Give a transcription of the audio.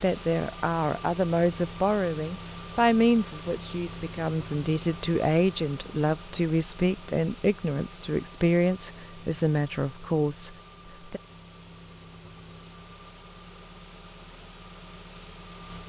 that there are other modes of borrowing, by means of which youth becomes indebted to age, and love to respect, and ignorance to experience, is a matter of course.